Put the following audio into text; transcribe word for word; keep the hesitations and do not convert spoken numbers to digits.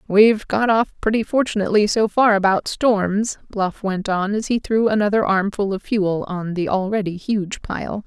We've got off pretty fortunately so far about storms, Bluff went on as he threw another armful of fuel on the already huge pile.